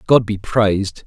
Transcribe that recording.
God be praised.